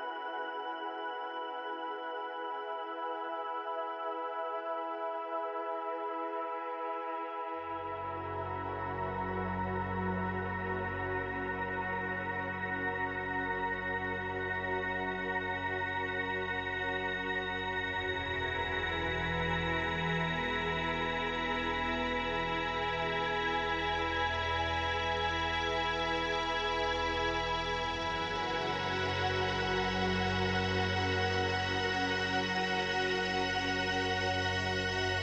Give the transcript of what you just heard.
(no speech)